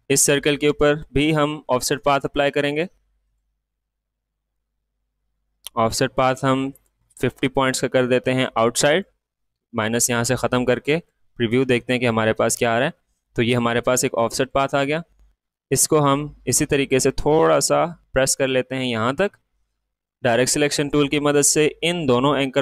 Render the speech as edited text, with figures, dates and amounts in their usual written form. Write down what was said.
इस सर्कल के ऊपर भी हम ऑफसेट पाथ अप्लाई करेंगे। ऑफसेट पाथ हम 50 पॉइंट्स का कर देते हैं आउटसाइड, माइनस यहाँ से ख़त्म करके प्रीव्यू देखते हैं कि हमारे पास क्या आ रहा है। तो ये हमारे पास एक ऑफसेट पाथ आ गया। इसको हम इसी तरीके से थोड़ा सा प्रेस कर लेते हैं यहाँ तक। डायरेक्ट सिलेक्शन टूल की मदद से इन दोनों एंकर